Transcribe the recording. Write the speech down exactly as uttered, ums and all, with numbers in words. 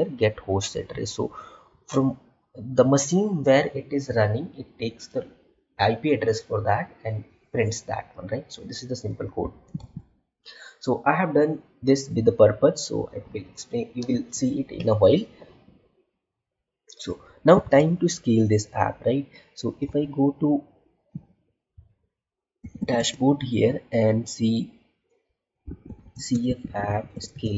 get host address. So from the machine where it is running, it takes the I P address for that and prints that one, right? So this is the simple code. So I have done this with the purpose, so I will explain, you will see it in a while. So now time to scale this app, right? So if I go to dashboard here and see C F app scale